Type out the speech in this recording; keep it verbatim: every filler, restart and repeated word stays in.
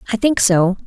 I think so.